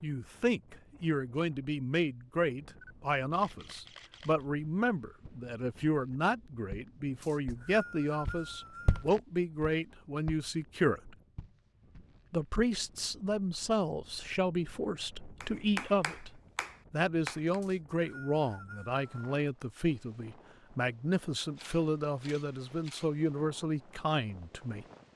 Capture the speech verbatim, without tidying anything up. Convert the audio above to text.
You think you're going to be made great by an office, but remember that if you're not great before you get the office, won't be great when you secure it. The priests themselves shall be forced to eat of it. That is the only great wrong that I can lay at the feet of the magnificent Philadelphia that has been so universally kind to me.